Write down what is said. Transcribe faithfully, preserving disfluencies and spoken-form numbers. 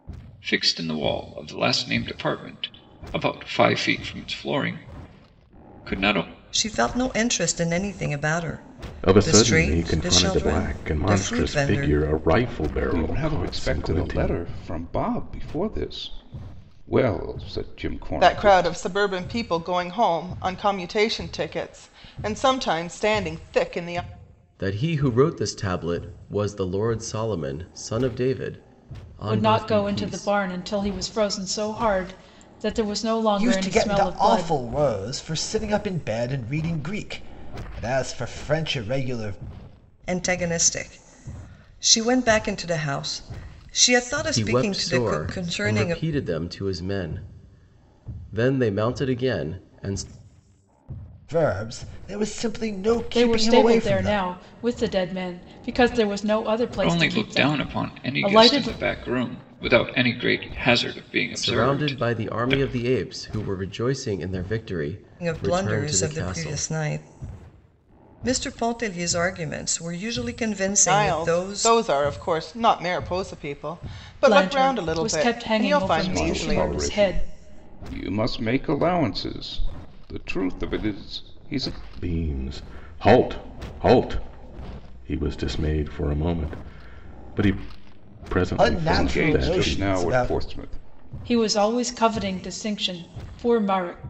fixed in the wall of the last-named apartment, about five feet from its flooring, could not open. She felt no interest in anything about her. Of a the sudden, street, he confronted the, children, a black and monstrous figure, a rifle barrel. We would have expected a letter from Bob before this. Well, said Jim Cornett. That crowd of suburban people going home on commutation tickets, and sometimes standing thick in the... That he who wrote this tablet was the Lord Solomon, son of David. Would not go into the barn until he was frozen so hard that there was no longer any smell of blood. Used to get into awful rows for sitting up in bed and reading Greek. And as for French irregular... Antagonistic. She went back into the house. She had thought of he speaking to the cook concerning... and repeated them to his men. Then they mounted again and... verbs, there was simply no keeping him away from them. They were stabled there now, with the dead men, because there was no other place to keep them. Only looked down upon any guest in the back room, without any great hazard of being observed. Surrounded by the army of the apes, who were rejoicing in their victory, of blunders of the previous night. Mister Pontellier's arguments were usually convincing with those... Those are, of course, not Mariposa people, but look round a little bit, and you'll find them easily over his head. You must make allowances. The truth of it is, he's a... Beans. Halt! Halt! He was dismayed for a moment, but he presently found that now at Portsmouth. He was always coveting distinction. Poor Marek.